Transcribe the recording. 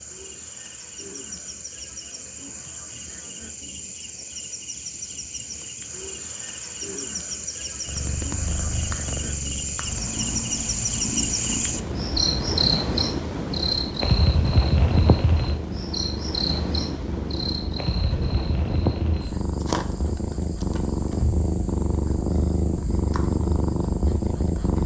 (no speech)